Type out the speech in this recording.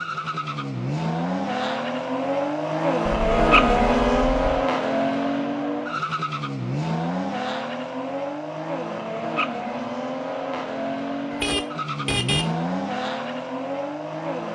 (no speech)